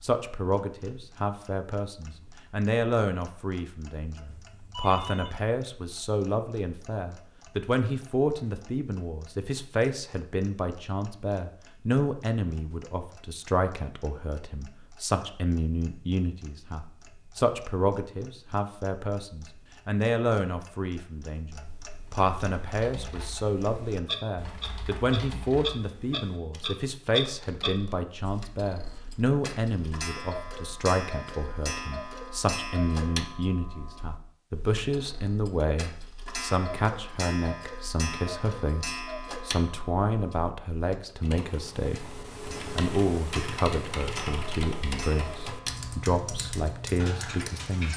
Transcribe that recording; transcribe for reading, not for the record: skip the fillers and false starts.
Such prerogatives have fair persons, and they alone are free from danger. Parthenopaeus was so lovely and fair, that when he fought in the Theban wars, if his face had been by chance bare, no enemy would offer to strike at or hurt him. Such immunities hath. Such prerogatives have fair persons, and they alone are free from danger. Parthenopaeus was so lovely and fair, that when he fought in the Theban wars, if his face had been by chance bare, no enemy would offer to strike at or hurt him. Such immunities hath. The bushes in the way, some catch her neck, some kiss her face, some twine about her legs to make her stay, and all that covered her till to embrace, drops like tears to Cassandra.